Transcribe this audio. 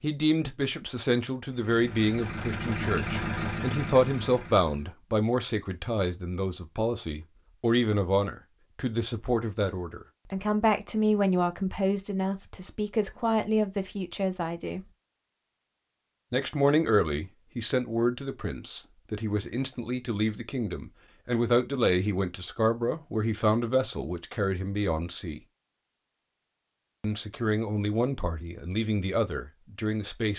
He deemed bishops essential to the very being of the Christian Church, and he thought himself bound, by more sacred ties than those of policy, or even of honor, to the support of that order. And come back to me when you are composed enough to speak as quietly of the future as I do. Next morning early, he sent word to the prince that he was instantly to leave the kingdom, and without delay he went to Scarborough, where he found a vessel which carried him beyond sea. Securing only one party and leaving the other, during the space